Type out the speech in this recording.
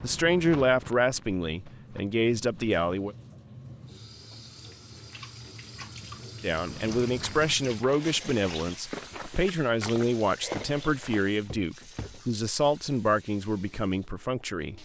The stranger laughed raspingly and gazed up the alley down, and with an expression of roguish benevolence, patronizingly watched the tempered fury of Duke, whose assaults and barkings were becoming perfunctory.